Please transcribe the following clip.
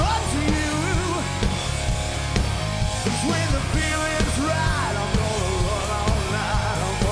(no speech)